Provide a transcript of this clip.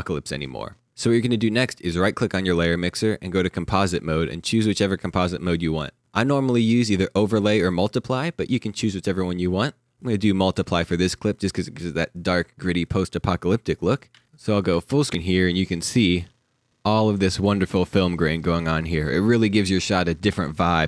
Apocalypse anymore. So what you're going to do next is right click on your layer mixer and go to composite mode and choose whichever composite mode you want. I normally use either overlay or multiply, but you can choose whichever one you want. I'm going to do multiply for this clip just because it gives that dark, gritty, post-apocalyptic look. So I'll go full screen here and you can see all of this wonderful film grain going on here. It really gives your shot a different vibe.